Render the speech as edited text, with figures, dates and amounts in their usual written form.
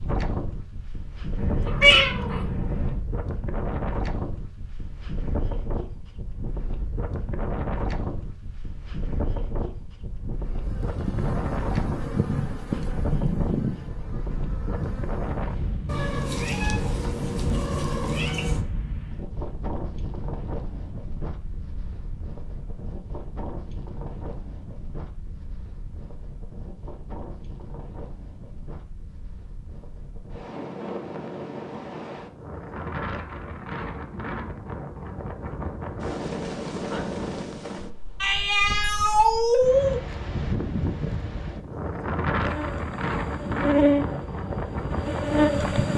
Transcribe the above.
(no speech)